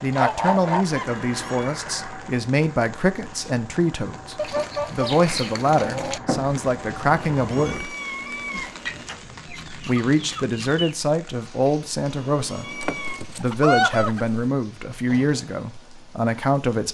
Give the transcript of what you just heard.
The nocturnal music of these forests is made by crickets and tree toads. The voice of the latter sounds like the cracking of wood. We reached the deserted site of Old Santa Rosa, the village having been removed a few years ago on account of its